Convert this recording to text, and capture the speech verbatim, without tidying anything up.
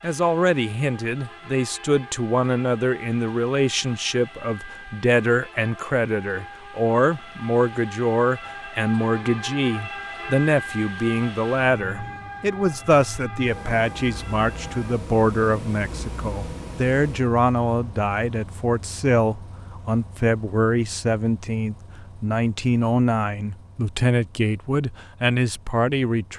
As already hinted, they stood to one another in the relationship of debtor and creditor, or mortgagor and mortgagee, the nephew being the latter. It was thus that the Apaches marched to the border of Mexico. There Geronimo died at Fort Sill on February seventeenth, nineteen oh nine. Lieutenant Gatewood and his party returned